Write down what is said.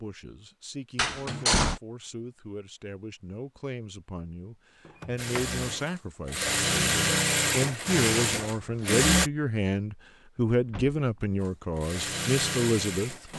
bushes, seeking orphans forsooth who had established no claims upon you, and made no sacrifices. And here was an orphan ready to your hand, who had given up in your cause Miss Elizabeth,